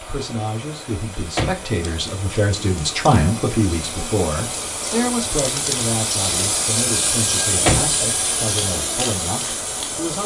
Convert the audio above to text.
Personages who had been spectators of the fair student's triumph a few weeks before. There was present in the vast audience the noted Prince of Fantastic, Cardinal Polignac, who was